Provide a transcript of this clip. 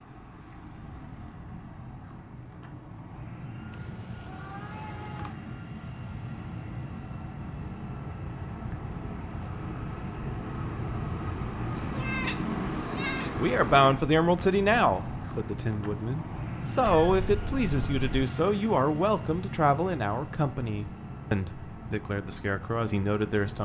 We are bound for the Emerald City now, said the Tin Woodman. So, if it pleases you to do so, you are welcome to travel in our company, declared the Scarecrow as he noted their astonishment.